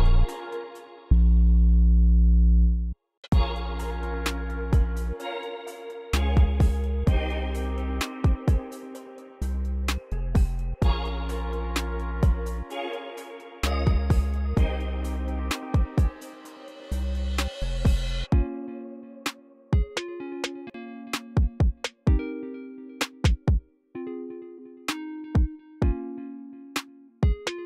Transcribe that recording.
(no speech)